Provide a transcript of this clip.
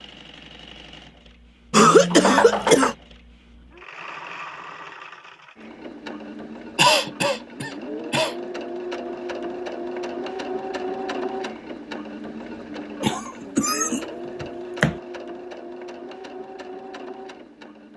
(no speech)